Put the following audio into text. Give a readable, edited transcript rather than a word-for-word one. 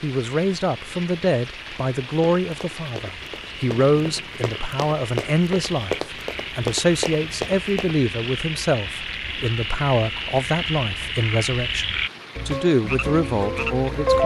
He was raised up from the dead by the glory of the Father. He rose in the power of an endless life and associates every believer with himself in the power of that life in resurrection. To do with the revolt or its